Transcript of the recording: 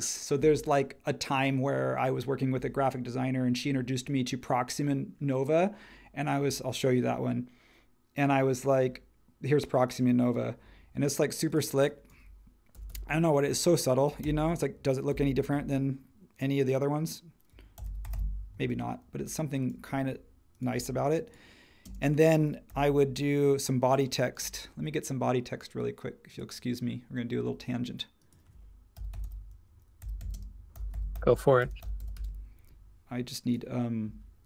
So there's like a time where I was working with a graphic designer and she introduced me to Proxima Nova. And I'll show you that one. And I was like, here's Proxima Nova. And it's like super slick. I don't know what it is, so subtle, you know? It's like, does it look any different than any of the other ones? Maybe not, but it's something kind of nice about it. And then I would do some body text. Let me get some body text really quick, if you'll excuse me. We're gonna do a little tangent. Go for it. I just need